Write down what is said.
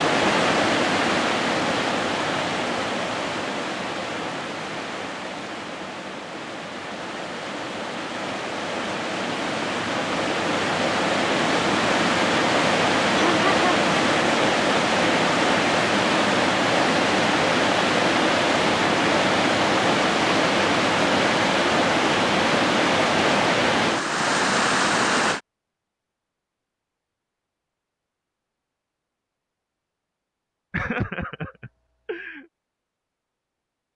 (no speech)